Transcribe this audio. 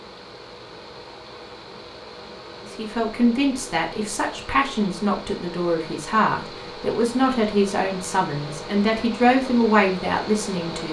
He felt convinced that, if such passions knocked at the door of his heart, it was not at his own summons, and that he drove them away without listening to